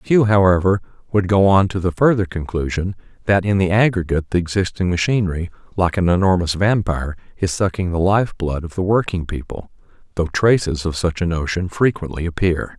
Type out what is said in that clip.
Few, however, would go on to the further conclusion that in the aggregate the existing machinery, like an enormous vampire, is sucking the lifeblood of the working people, though traces of such a notion frequently appear.